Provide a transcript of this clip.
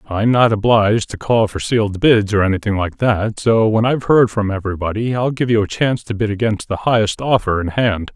I'm not obliged to call for sealed bids or anything like that, so when I've heard from everybody, I'll give you a chance to bid against the highest offer in hand.